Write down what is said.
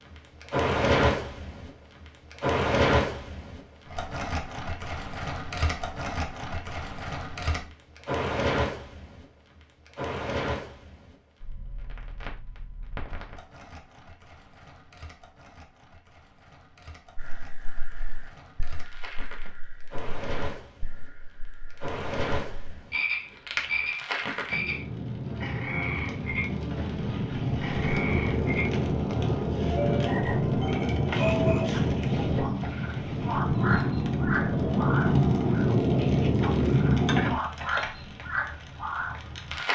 (no speech)